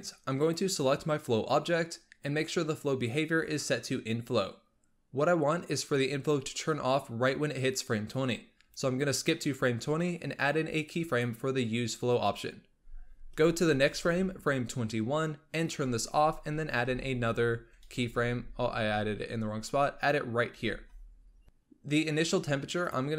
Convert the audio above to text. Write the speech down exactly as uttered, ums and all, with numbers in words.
I'm going to select my flow object and make sure the flow behavior is set to inflow. What I want is for the inflow to turn off right when it hits frame twenty. So I'm going to skip to frame twenty and add in a keyframe for the use flow option. Go to the next frame, frame twenty-one, and turn this off, and then add in another keyframe. Oh, I added it in the wrong spot. Add it right here. The initial temperature, I'm going